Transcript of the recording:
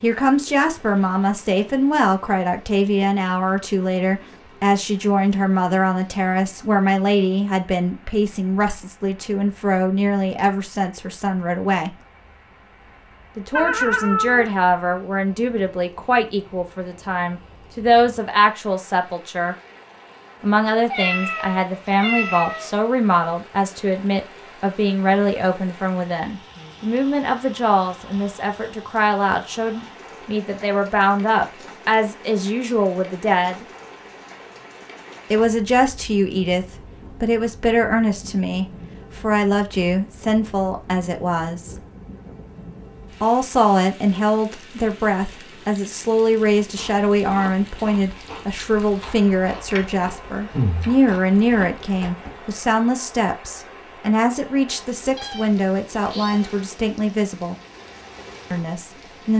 "Here comes Jasper, Mama, safe and well," cried Octavia an hour or two later, as she joined her mother on the terrace, where my lady had been pacing restlessly to and fro nearly ever since her son rode away. The tortures endured, however, were indubitably quite equal for the time to those of actual sepulture. Among other things, I had the family vault so remodeled as to admit of being readily opened from within. The movement of the jaws in this effort to cry aloud showed me that they were bound up, as is usual with the dead. It was a jest to you, Edith, but it was bitter earnest to me, for I loved you, sinful as it was. All saw it and held their breath as it slowly raised a shadowy arm and pointed a shriveled finger at Sir Jasper. Nearer and nearer it came, with soundless steps, and as it reached the 6th window its outlines were distinctly visible. And